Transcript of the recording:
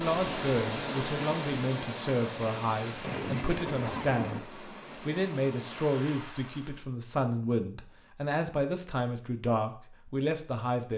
large bird, which had long been known to serve for a hive, and put it on a stand. We then made a straw roof to keep it from the sun and wind, and as by this time it grew dark, we left the hive there